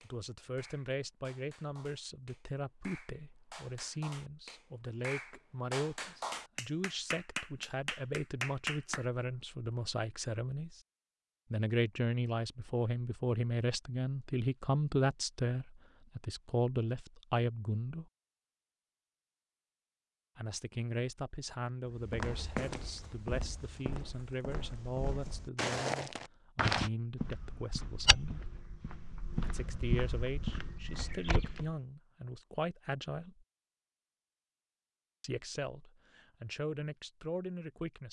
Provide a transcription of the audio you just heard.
It was at first embraced by great numbers of the Terapute, or Essenians, of the Lake Mareotis, a Jewish sect which had abated much of its reverence for the Mosaic ceremonies. Then a great journey lies before he may rest again, till he come to that stair that is called the left eye of Gundo. And as the king raised up his hand over the beggars' heads to bless the fields and rivers and all that stood there, I deemed that quest was ended. At 60 years of age, she still looked young and was quite agile. She excelled and showed an extraordinary quickness